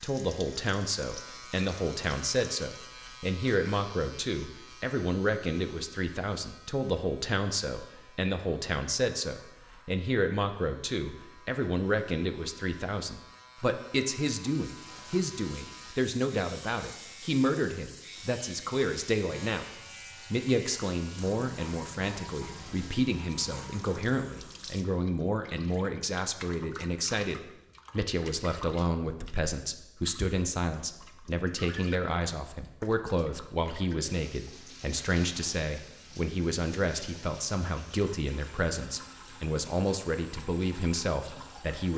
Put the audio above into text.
told the whole town so, and the whole town said so. And here at Makro too, everyone reckoned it was 3,000. Told the whole town so, and the whole town said so. And here at Makro too, everyone reckoned it was 3,000. But it's his doing. His doing. There's no doubt about it. He murdered him. That's as clear as daylight now. Mitya exclaimed more and more frantically, repeating himself incoherently, and growing more and more exasperated and excited. Mitya was left alone with the peasants, who stood in silence, never taking their eyes off him. They were clothed while he was naked, and strange to say, when he was undressed he felt somehow guilty in their presence, and was almost ready to believe himself that he